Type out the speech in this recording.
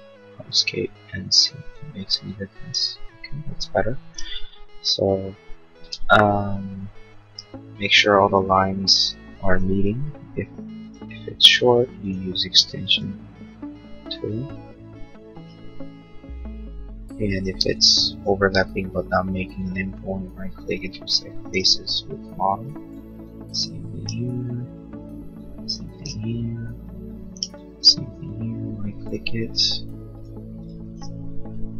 escape and see if it makes any difference. Okay, that's better. So make sure all the lines are meeting. If it's short, you use extension 2, and if it's overlapping but not making an endpoint, right click and just like faces with model. Same thing here, same thing here, same thing here, right click it,